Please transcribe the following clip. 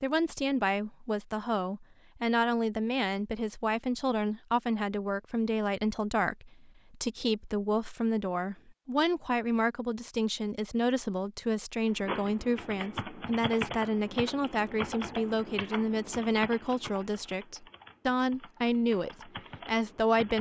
Their one standby was the hoe, and not only the man, but his wife and children often had to work from daylight until dark to keep the wolf from the door. One quite remarkable distinction is noticeable to a stranger going through France, and that is that an occasional factory seems to be located in the midst of an agricultural district. Dawn, I knew it, as though I'd been